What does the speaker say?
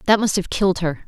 That must have killed her.